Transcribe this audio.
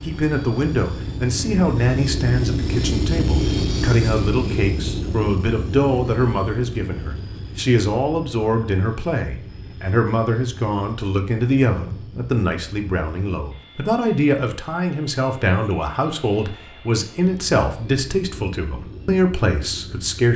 Peep in at the window and see how Nanny stands at the kitchen table, cutting out little cakes from a bit of dough that her mother has given her. She is all absorbed in her play, and her mother has gone to look into the oven at the nicely browning loaf. But that idea of tying himself down to a household was in itself distasteful to him. A lonelier place could scarcely